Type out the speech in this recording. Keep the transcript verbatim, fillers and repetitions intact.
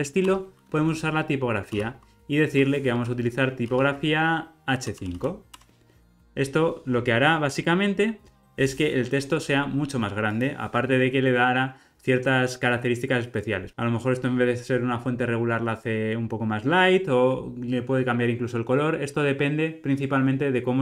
estilo, podemos usar la tipografía y decirle que vamos a utilizar tipografía hache cinco. Esto lo que hará básicamente es que el texto sea mucho más grande, aparte de que le dará ciertas características especiales. A lo mejor esto en vez de ser una fuente regular la hace un poco más light o le puede cambiar incluso el color. Esto depende principalmente de cómo